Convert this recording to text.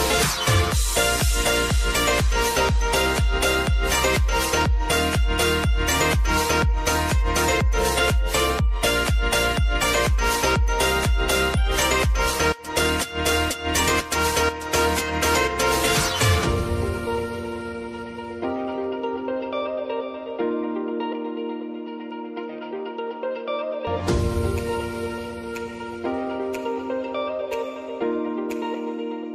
(no speech)